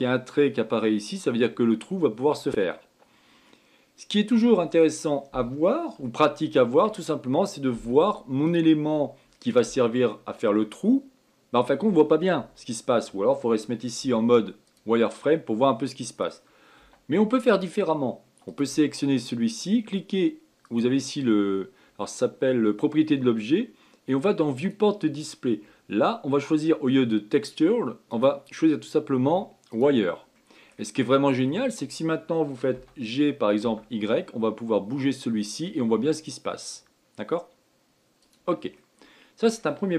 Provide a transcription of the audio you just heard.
il y a un trait qui apparaît ici, ça veut dire que le trou va pouvoir se faire. Ce qui est toujours intéressant à voir, ou pratique à voir, tout simplement, c'est de voir mon élément qui va servir à faire le trou. En fin de compte, on ne voit pas bien ce qui se passe. Ou alors, il faudrait se mettre ici en mode wireframe pour voir un peu ce qui se passe. Mais on peut faire différemment. On peut sélectionner celui-ci, cliquer, vous avez ici alors ça s'appelle propriété de l'objet, et on va dans Viewport Display. Là, on va choisir, au lieu de Texture, on va choisir tout simplement Wire. Et ce qui est vraiment génial, c'est que si maintenant vous faites G, par exemple Y, on va pouvoir bouger celui-ci et on voit bien ce qui se passe. D'accord? Ok. Ça, c'est un premier